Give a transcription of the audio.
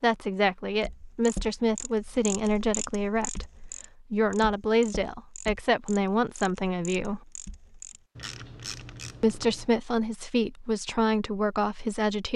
That's exactly it. Mr. Smith was sitting energetically erect. You're not a Blaisdell, except when they want something of you. Mr. Smith on his feet was trying to work off his agitation.